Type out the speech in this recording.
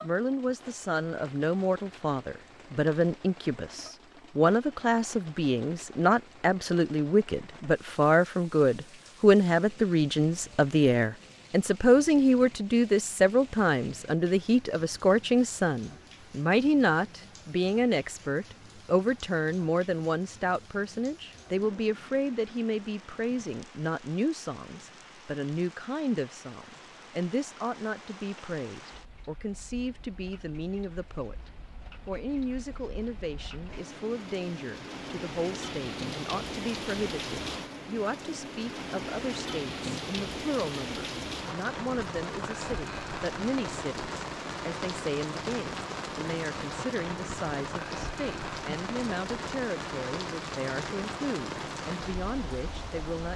Merlin was the son of no mortal father, but of an incubus, one of a class of beings not absolutely wicked, but far from good, who inhabit the regions of the air. And supposing he were to do this several times under the heat of a scorching sun, might he not, being an expert, overturn more than one stout personage? They will be afraid that he may be praising not new songs, but a new kind of song, and this ought not to be praised, or conceived to be the meaning of the poet. For any musical innovation is full of danger to the whole state, and ought to be prohibited. You ought to speak of other states in the plural number. Not one of them is a city, but many cities, as they say in the game, when they are considering the size of the state, and the amount of territory which they are to include, and beyond which they will not